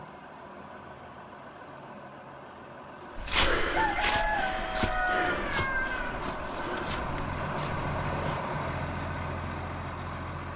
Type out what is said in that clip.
(no speech)